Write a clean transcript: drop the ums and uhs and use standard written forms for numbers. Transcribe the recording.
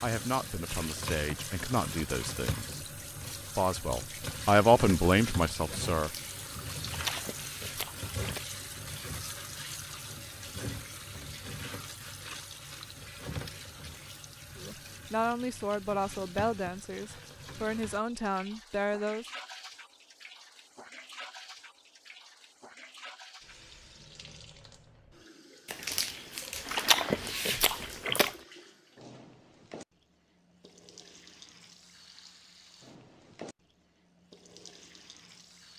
I have not been upon the stage, and cannot do those things. Boswell. I have often blamed myself, sir. Not only sword, but also bell dancers. For in his own town, there are those...